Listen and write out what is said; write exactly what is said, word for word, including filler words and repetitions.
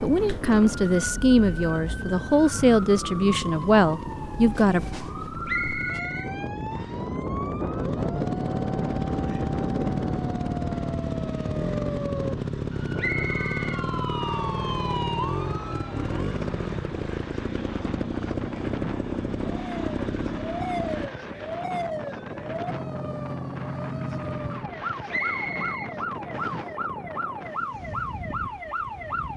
But when it comes to this scheme of yours for the wholesale distribution of wealth, you've got a...